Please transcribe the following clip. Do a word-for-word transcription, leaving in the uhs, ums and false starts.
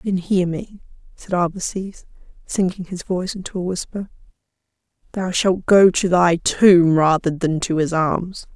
"Then hear me," said Arbaces, sinking his voice into a whisper. "Thou shalt go to thy tomb rather than to his arms.